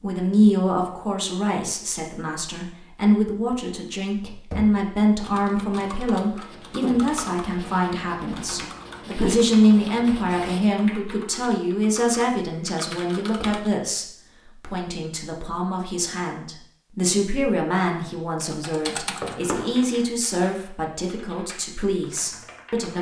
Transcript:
"With a meal of coarse rice," said the master, "and with water to drink, and my bent arm for my pillow, even thus I can find happiness. The position in the empire for him who could tell you is as evident as when you look at this," pointing to the palm of his hand. "The superior man," he once observed, "is easy to serve but difficult to please."